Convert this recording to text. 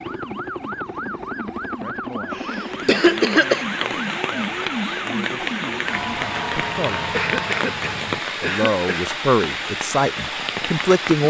Below was hurry, excitement, conflicting